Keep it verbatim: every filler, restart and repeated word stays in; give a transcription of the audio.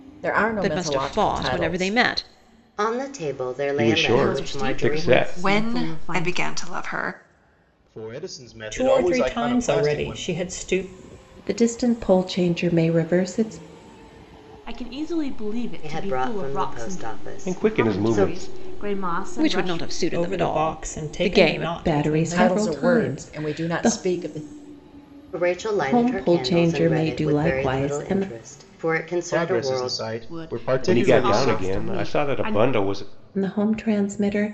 There are no that must have fought titles. Whenever they met. On the table there lay a letter which Marjorie read. When I began to love her. For Edison's method, Two or three times already she had stooped. The distant pole changer may reverse its... I can easily believe it, it to had be brought full from of rocks the post office. And quicken his movements. Gray moss and which would not have suited them at all. And the game of batteries several times. Words, and we do not the speak of the... Rachel lighted home her pole changer may do likewise, and interest, for it concerned a world. When he got down again, I saw that a bundle was... And the home transmitter